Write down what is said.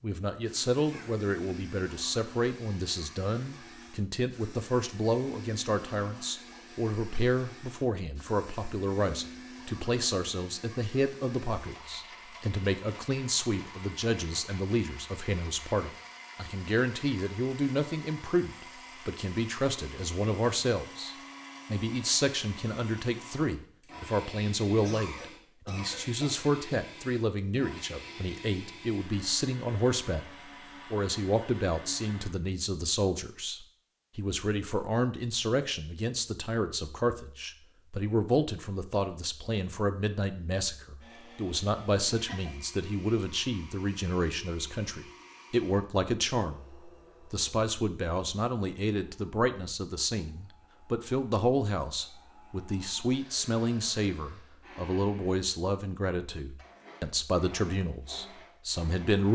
We have not yet settled whether it will be better to separate when this is done, content with the first blow against our tyrants, or to prepare beforehand for a popular rising, to place ourselves at the head of the populace, and to make a clean sweep of the judges and the leaders of Hanno's party. I can guarantee that he will do nothing imprudent, but can be trusted as one of ourselves. Maybe each section can undertake 3, if our plans are well laid, and he chooses for attack 3 living near each other. When he ate, it would be sitting on horseback, or as he walked about seeing to the needs of the soldiers. He was ready for armed insurrection against the tyrants of Carthage, but he revolted from the thought of this plan for a midnight massacre. It was not by such means that he would have achieved the regeneration of his country. It worked like a charm. The spicewood boughs not only added to the brightness of the scene, but filled the whole house with the sweet-smelling savor of a little boy's love and gratitude. Hence, by the tribunals, some had been